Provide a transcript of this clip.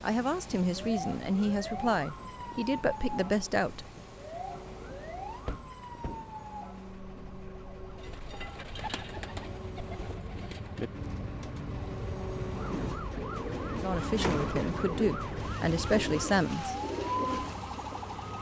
I have asked him his reason, and he has replied, he did but pick the best out. On a fishing with him could do, and especially salmons.